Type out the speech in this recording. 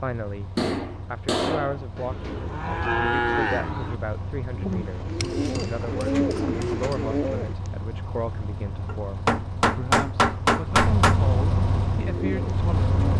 Finally, after 2 hours of walking, we reached a depth of about 300 meters. In other words, the lowermost limit at which coral can begin to form. Perhaps, but when I was told, he appeared intolerant.